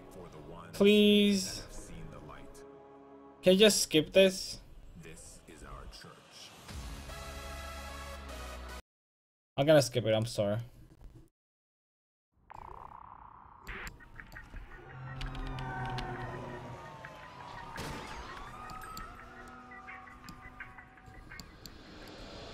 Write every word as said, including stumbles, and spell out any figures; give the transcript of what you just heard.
Please. Can you just skip this? This is our church. I'm gonna skip it, I'm sorry.